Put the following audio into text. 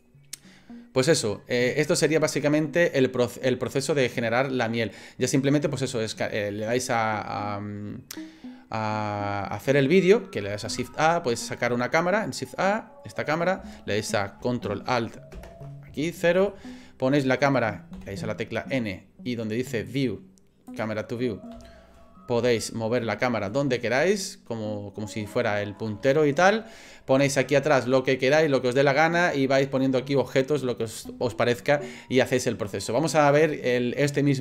Pues eso, esto sería básicamente el proceso de generar la miel. Ya simplemente, pues eso, le dais a hacer el vídeo, que le das a Shift A, podéis sacar una cámara, en Shift A, esta cámara, le dais a Control Alt, aquí 0, ponéis la cámara, le dais a la tecla N y donde dice View, Camera to View, podéis mover la cámara donde queráis, como si fuera el puntero y tal. Ponéis aquí atrás lo que queráis, lo que os dé la gana, y vais poniendo aquí objetos, lo que os parezca, y hacéis el proceso. Vamos a ver este mismo